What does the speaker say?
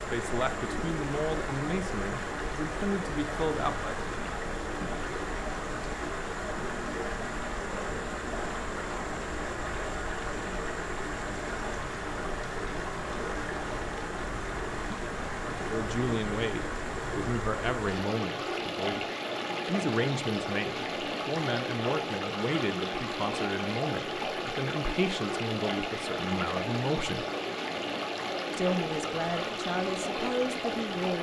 Space left between the mold and the masonry is intended to be filled out by the paint. Or Julian Wade, looking for every moment of waiting. These arrangements made, foremen and workmen waited the pre-concerted moment with an impatience mingled with a certain amount of emotion. Still he was glad that Charlie supposed that he really